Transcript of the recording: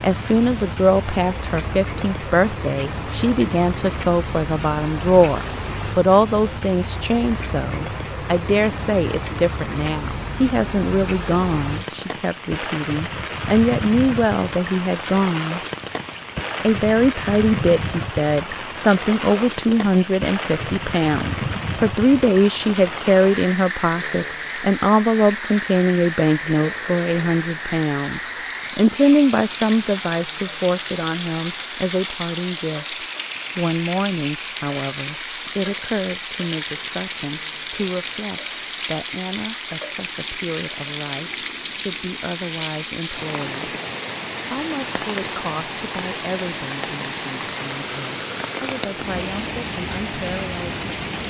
As soon as the girl passed her 15th birthday, she began to sew for the bottom drawer. But all those things changed so. I dare say it's different now. He hasn't really gone, she kept repeating, and yet knew well that he had gone. A very tidy bit, he said, something over 250 pounds. For 3 days she had carried in her pocket an envelope containing a banknote for 100 pounds, intending by some device to force it on him as a parting gift. One morning, however, it occurred to Mrs. Sutton to reflect that Anna, at such a period of life, should be otherwise employed. How much would it cost to buy everything in the It was a triumphant and unparalleled